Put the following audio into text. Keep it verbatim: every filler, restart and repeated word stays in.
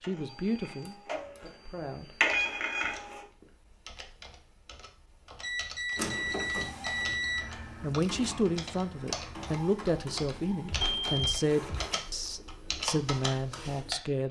She was beautiful, but proud. And when she stood in front of it and looked at herself in it and said, said the man, half scared,